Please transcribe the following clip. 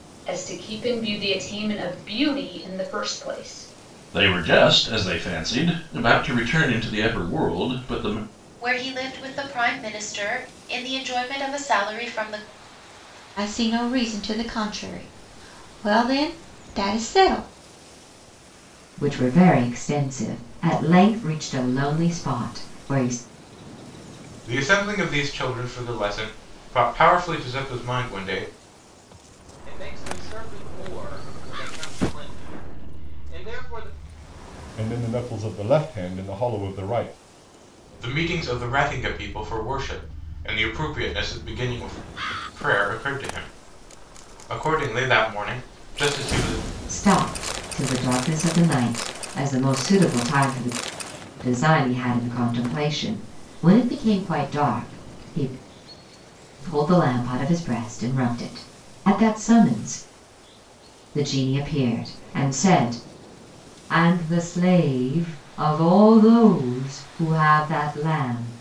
as to keep in view the attainment of beauty in the first place. They were just, as they fancied, about to return into the upper world, but where he lived with the Prime Minister, in the enjoyment of a salary from the... I see no reason to the contrary. Well then, that is settled. Which were very extensive, at length reached a lonely spot, where he... The assembling of these children for the lesson brought powerfully to Zeppo's mind one day. It makes them serve war against Flint, and therefore and in the knuckles of the left hand in the hollow of the right. The meetings of the Rathinga people for worship, and the appropriateness of beginning with prayer occurred to him. Accordingly, that morning, just as he was stopped to the darkness of the night as the most suitable time for the design he had in contemplation. When it became quite dark, he pulled the lamp out of his breast and rubbed it. At that summons, the genie appeared and said, "And the slave of all those who have that lamp